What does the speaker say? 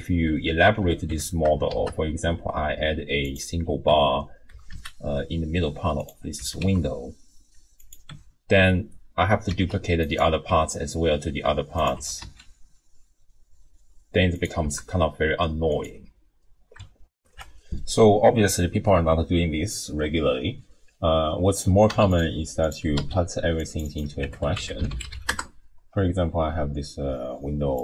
if you elaborate this model, for example, I add a single bar in the middle part of this window, then I have to duplicate the other parts as well to the other parts. Then it becomes kind of very annoying. So obviously people are not doing this regularly. What's more common is that you put everything into a collection. For example, I have this window